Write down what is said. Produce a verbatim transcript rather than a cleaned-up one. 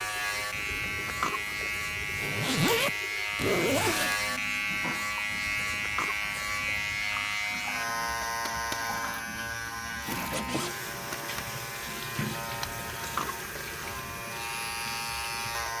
(no speech)